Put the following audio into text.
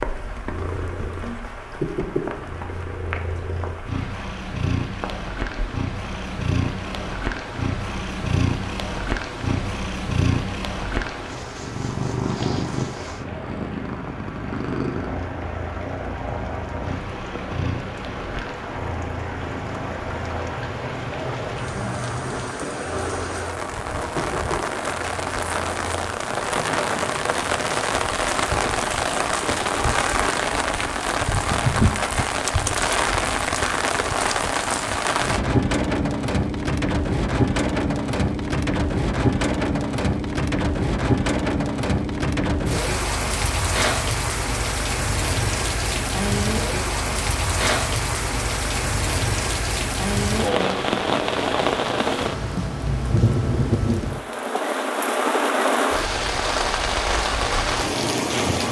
(no speech)